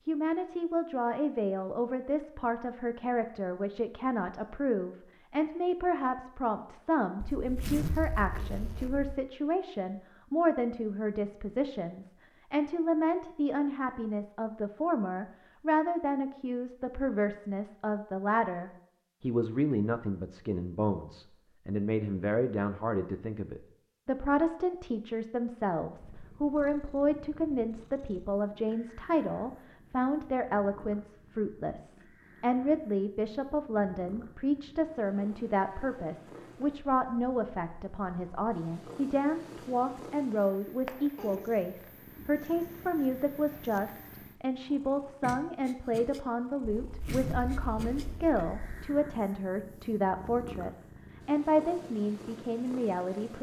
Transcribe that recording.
Humanity will draw a veil over this part of her character which it cannot approve, and may perhaps prompt some to impute her actions to her situation more than to her dispositions, and to lament the unhappiness of the former rather than accuse the perverseness of the latter. He was really nothing but skin and bones, and it made him very downhearted to think of it. The Protestant teachers themselves, who were employed to convince the people of Jane's title, found their eloquence fruitless, and Ridley, Bishop of London, preached a sermon to that purpose, which wrought no effect upon his audience. He danced, walked, and rode with equal grace. Her taste for music was just, and she both sung and played upon the lute with uncommon skill to attend her to that fortress, and by this means became in reality